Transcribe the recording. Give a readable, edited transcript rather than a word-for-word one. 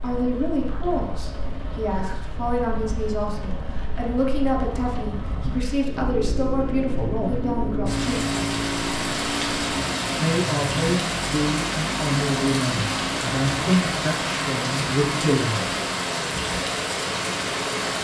Are they really pearls? He asked, falling on his knees also, and looking up at Tephany, he perceived others still more beautiful rolling down the girl's cheek. They are both true and honorable men, and I think that stone would kill her.